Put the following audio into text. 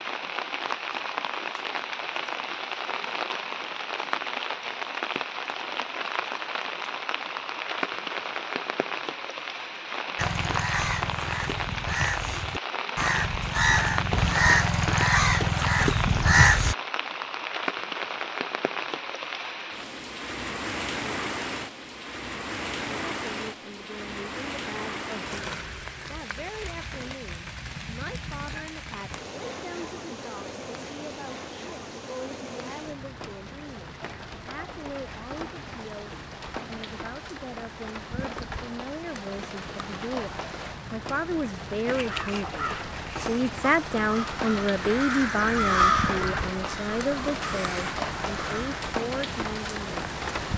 That very afternoon, my father and the cat went down to the docks to see about ships going to the island of Santorini. After nearly all of the keel, I was about to get up when I heard the familiar voices at the door. My father was very hungry, so he sat down under a baby banyan tree on the side of the trail and ate 4 times a meal.